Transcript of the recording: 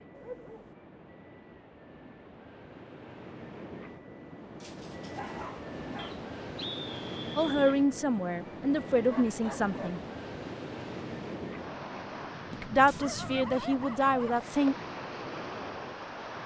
All hurrying somewhere and afraid of missing something. Doubtless feared that he would die without saying